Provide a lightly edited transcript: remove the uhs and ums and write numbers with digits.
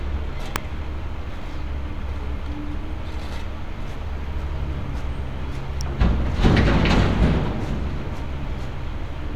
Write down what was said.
(no speech)